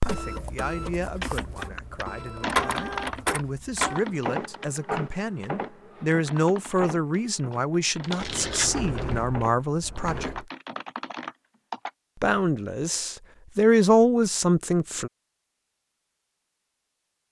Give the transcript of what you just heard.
I think the idea a good one, I cried in reply. And with this rivulet as a companion, there is no further reason why we should not succeed in our marvelous project. Boundless, there is always something